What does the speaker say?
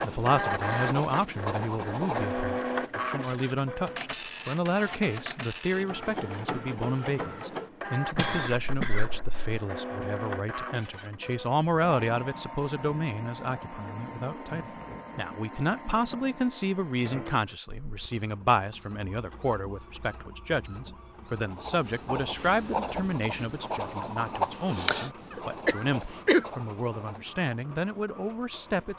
The philosopher then has no option whether he will remove the imperfection or leave it untouched, for in the latter case, the theory respecting this would be bonum vacans, into the possession of which the fatalist would have a right to enter and chase all morality out of its supposed domain as occupying it without title. Now, we cannot possibly conceive a reason consciously receiving a bias from any other quarter with respect to its judgments, for then the subject would ascribe the determination of its judgment not to its own reason, but to an impulse from the world of understanding. Then it would overstep its